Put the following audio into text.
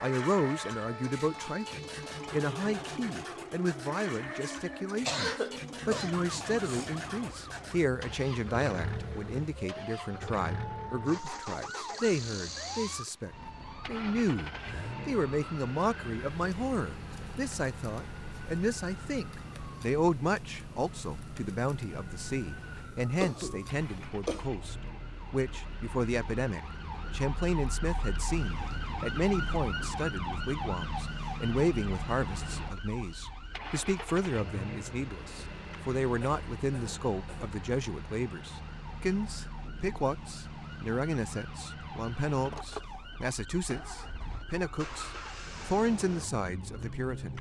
I arose and argued about trifles, in a high key and with violent gesticulations, but the noise steadily increased. Here, a change of dialect would indicate a different tribe, or group of tribes. They heard, they suspected, they knew. They were making a mockery of my horror. This I thought, and this I think. They owed much, also, to the bounty of the sea, and hence they tended toward the coast, which, before the epidemic, Champlain and Smith had seen, at many points studded with wigwams and waving with harvests of maize. To speak further of them is needless, for they were not within the scope of the Jesuit labors. Pickens, Pequots, Narragansetts, Wampanoags, Massachusetts, Penacooks, thorns in the sides of the Puritan